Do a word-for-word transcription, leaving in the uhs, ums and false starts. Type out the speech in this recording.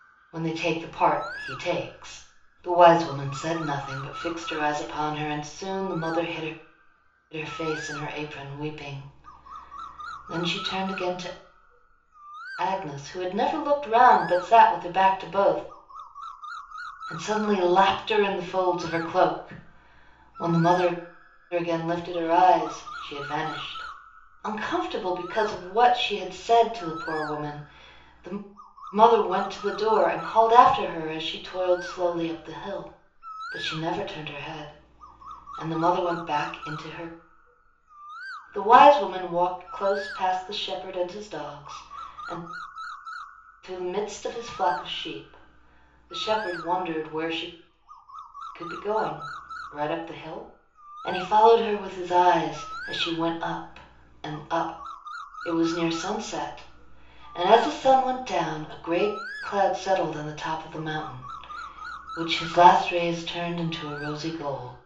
when they take the part he takes. The wise woman said nothing, but fixed her eyes upon her, and soon the mother hid her, hid her face in her apron, weeping. Then she turned again to Agnes, who had never looked round, but sat with her back to both, and suddenly lapped her in the folds of her cloak. When the mother again lifted her eyes, she had vanished. Uncomfortable because of what she had said to the poor woman, the mother went to the door and called after her as she toiled slowly up the hill, but she never turned her head, and the mother went back into her. The wise woman walked close past the shepherd and his dogs, and through the midst of his flock of sheep. The shepherd wondered where she could be going, right up the hill, and he followed her with his eyes as she went up and up. It was near sunset, and as the sun went down, a great cloud settled on the top of the mountain, which his last rays turned into a rosy gold.